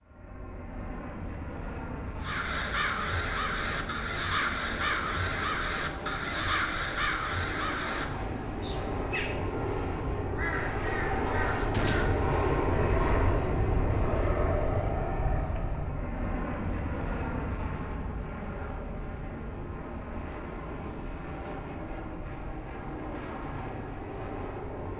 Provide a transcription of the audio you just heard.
(no speech)